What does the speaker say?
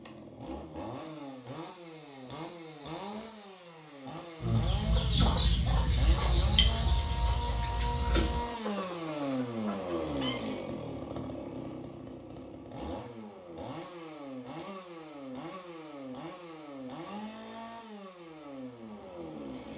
(no speech)